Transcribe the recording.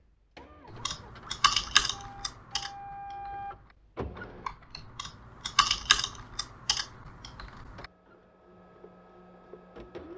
(no speech)